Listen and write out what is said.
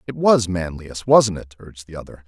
"It was Manlius, wasn't it?" urged the other.